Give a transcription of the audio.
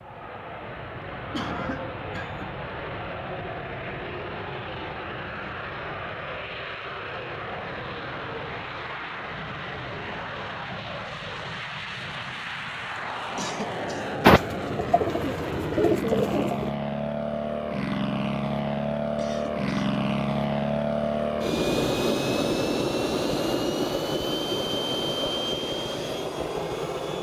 (no speech)